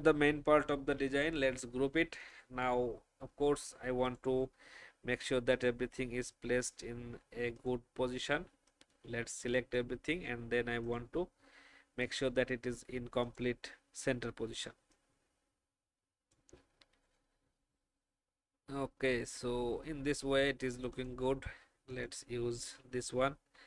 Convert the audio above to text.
the main part of the design. Let's group it. Now of course I want to make sure that everything is placed in a good position. Let's select everything, and then I want to make sure that it is in complete center position. Okay, so in this way it is looking good. Let's use this one.